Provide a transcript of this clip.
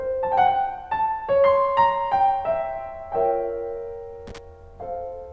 (no speech)